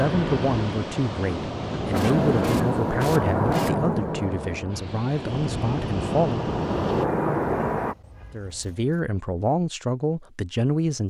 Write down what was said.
7-1 were too great, and they would have been overpowered had not the other two divisions arrived on the spot and fallen. After a severe and prolonged struggle, the Genoese and